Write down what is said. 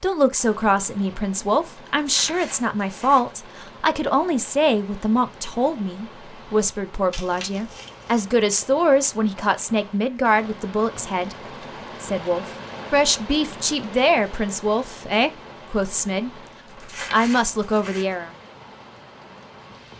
Don't look so cross at me, Prince Wolf. I'm sure it's not my fault. I could only say what the monk told me, whispered poor Pelagia. As good as Thor's when he caught Snake Midgard with the bullock's head, said Wolf. Fresh beef cheap there, Prince Wolf, eh? Quoth Smid. I must look over the arrow.